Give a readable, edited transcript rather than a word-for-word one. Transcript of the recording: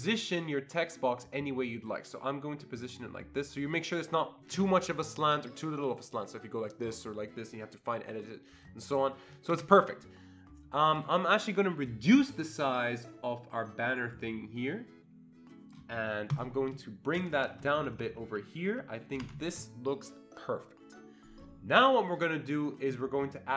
position your text box any way you'd like. So I'm going to position it like this. So you make sure it's not too much of a slant or too little of a slant. So if you go like this or like this, you have to find, edit it, and so on. So it's perfect. I'm actually going to reduce the size of our banner thing here. And I'm going to bring that down a bit over here. I think this looks perfect. Now what we're going to do is we're going to add